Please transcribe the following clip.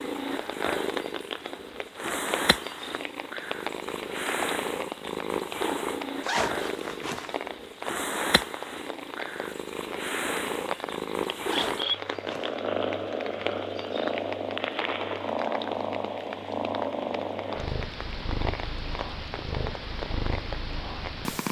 (no speech)